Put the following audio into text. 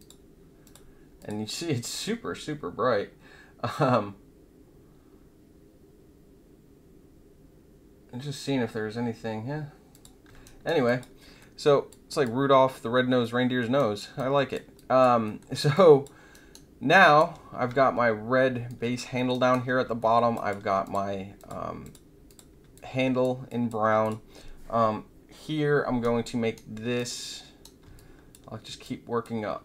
And you see it's super, super bright. I'm just seeing if there's anything. Yeah. Anyway, so it's like Rudolph the Red-Nosed Reindeer's nose. I like it. So now I've got my red base handle down here at the bottom. I've got my handle in brown. Here I'm going to make this. I'll just keep working up.